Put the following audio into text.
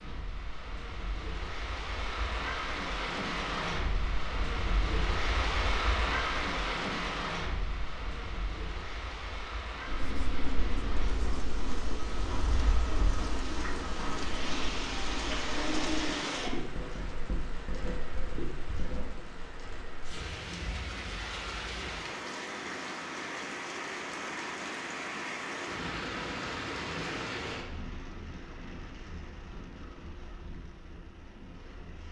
(no speech)